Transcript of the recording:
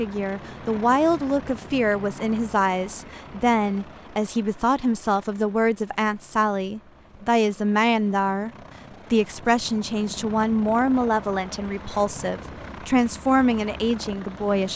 figure, the wild look of fear was in his eyes. Then, as he bethought himself of the words of Aunt Sally, "They is a man thar," the expression changed to one more malevolent and repulsive, transforming and aging the boyish